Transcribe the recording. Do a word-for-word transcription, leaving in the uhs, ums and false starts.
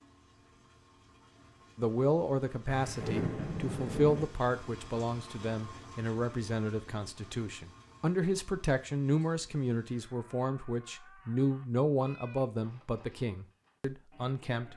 the will or the capacity to fulfill the part which belongs to them in a representative constitution. Under his protection, numerous communities were formed which knew no one above them but the king. Unkempt,